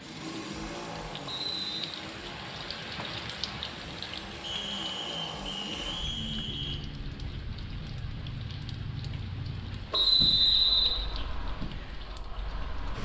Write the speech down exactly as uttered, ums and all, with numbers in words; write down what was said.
(no speech)